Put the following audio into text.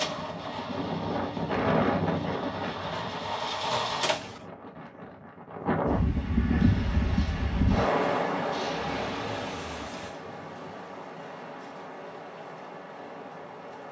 (no speech)